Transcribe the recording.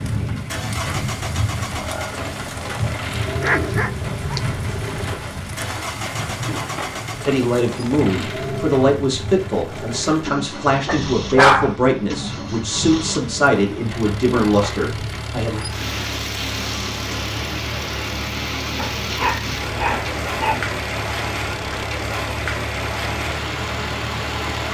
Teddy lighted the moon, for the light was fitful and sometimes flashed into a baleful brightness, which soon subsided into a dimmer luster.